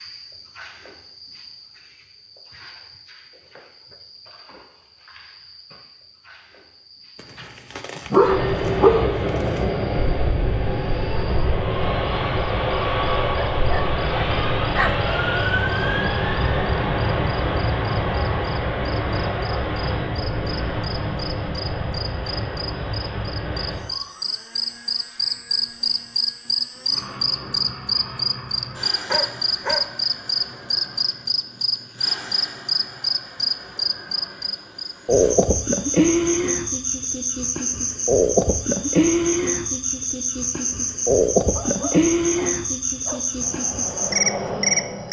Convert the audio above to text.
Oh,